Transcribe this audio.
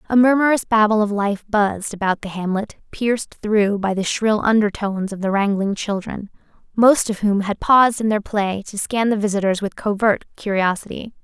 A murmurous babble of life buzzed about the hamlet, pierced through by the shrill undertones of the wrangling children, most of whom had paused in their play to scan the visitors with covert curiosity.